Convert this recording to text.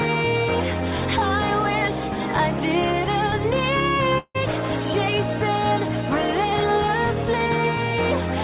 (no speech)